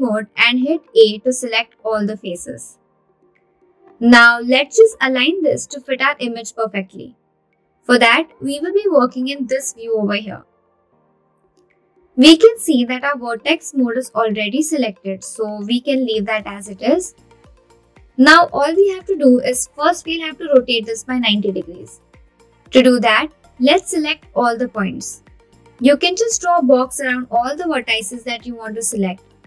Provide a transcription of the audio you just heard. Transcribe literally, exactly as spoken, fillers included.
mode and hit A to select all the faces. Now let's just align this to fit our image perfectly. For that, we will be working in this view over here. We can see that our vertex mode is already selected, so we can leave that as it is. Now all we have to do is first we'll have to rotate this by ninety degrees. To do that, let's select all the points. You can just draw a box around all the vertices that you want to select.